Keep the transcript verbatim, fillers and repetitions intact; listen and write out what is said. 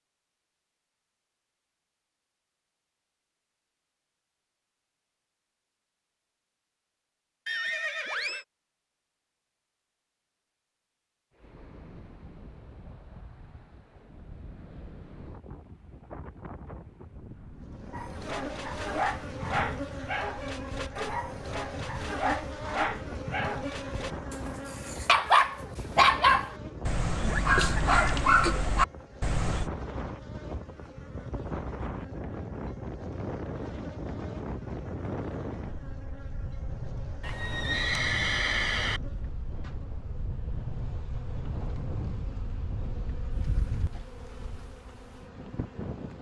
(no speech)